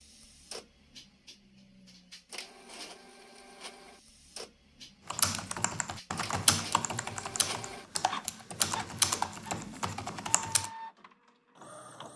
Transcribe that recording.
(no speech)